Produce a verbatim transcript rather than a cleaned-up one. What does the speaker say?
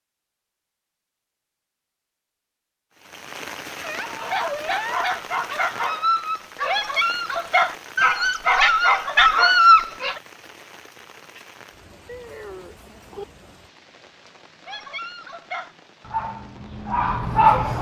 (no speech)